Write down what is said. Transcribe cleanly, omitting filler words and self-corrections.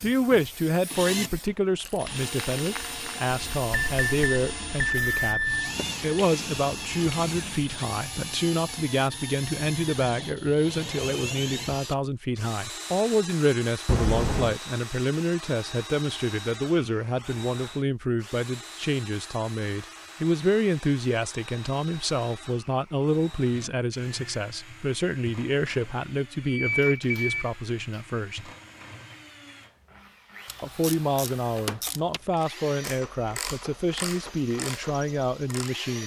Do you wish to head for any particular spot, Mr. Fenwick? Asked Tom as they were entering the cabin. It was about 200 feet high, but soon after the gas began to enter the bag, it rose until it was nearly 5,000 feet high. All was in readiness for the long flight, and a preliminary test had demonstrated that the Whizzer had been wonderfully improved by the changes Tom made. He was very enthusiastic, and Tom himself was not a little pleased at his own success, but certainly the airship had looked to be a very dubious proposition at first. 40 miles an hour, not fast for an aircraft, but sufficiently speedy in trying out a new machine.